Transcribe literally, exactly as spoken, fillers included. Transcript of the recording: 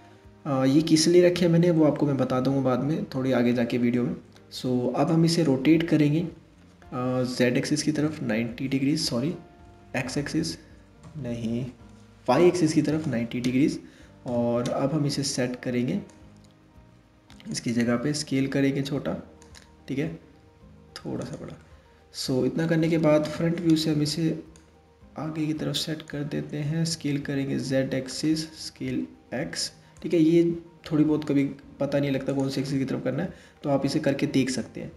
ये किस लिए रखे मैंने वो आपको मैं बता दूँगा बाद में, थोड़ी आगे जाके वीडियो में। सो अब हम इसे रोटेट करेंगे जेड एक्सिस की तरफ ninety degrees, sorry x axis नहीं वाई एक्सिस की तरफ नाइन्टी डिग्रीज़। और अब हम इसे सेट करेंगे इसकी जगह पे, स्केल करेंगे छोटा, ठीक है, थोड़ा सा बड़ा। सो so, इतना करने के बाद फ्रंट व्यू से हम इसे आगे की तरफ सेट कर देते हैं, स्केल करेंगे जेड एक्सिस, स्केल एक्स, ठीक है। ये थोड़ी बहुत कभी पता नहीं लगता कौन सी एक्सिस की तरफ करना है, तो आप इसे करके देख सकते हैं।